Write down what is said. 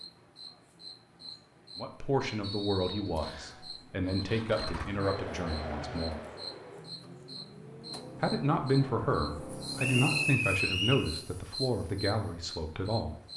what portion of the world he was, and then take up his interrupted journey once more. Had it not been for her, I do not think I should have noticed that the floor of the gallery sloped at all.